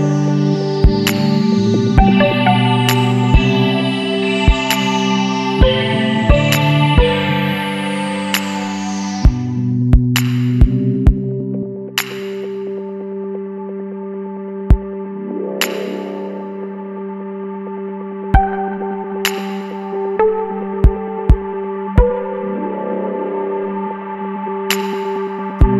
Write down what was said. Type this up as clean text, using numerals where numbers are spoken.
(no speech)